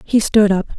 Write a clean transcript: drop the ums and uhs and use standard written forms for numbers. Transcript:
He stood up,